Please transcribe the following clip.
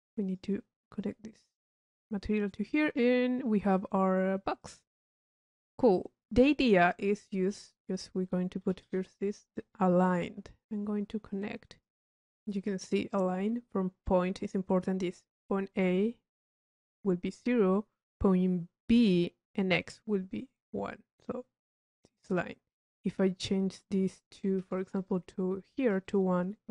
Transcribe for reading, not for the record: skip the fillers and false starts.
we need to connect this material to here, and we have our box. Cool. The idea is we're going to put first this aligned. I'm going to connect. You can see align from point is important. This point A will be 0, point B and X will be 1. So this line. If I change this to, for example, to here to 1,